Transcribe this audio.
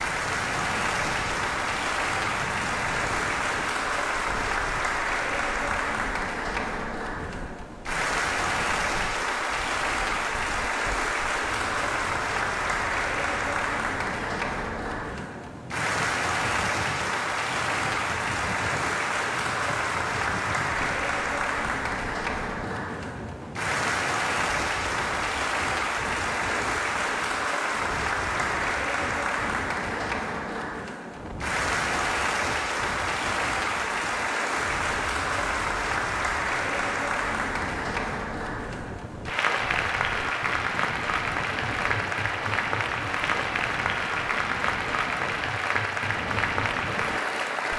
(no speech)